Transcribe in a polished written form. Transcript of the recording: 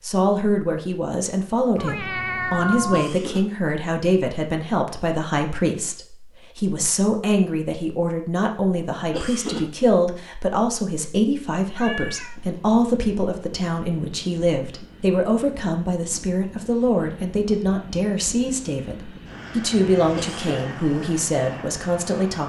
Saul heard where he was and followed him. On his way, the king heard how David had been helped by the high priest. He was so angry that he ordered not only the high priest to be killed, but also his 85 helpers and all the people of the town in which he lived. They were overcome by the Spirit of the Lord, and they did not dare seize David. He too belonged to Cain, who, he said, was constantly talking